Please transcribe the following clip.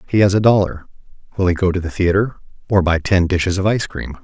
He has $1. Will he go to the theater or buy 10 dishes of ice cream?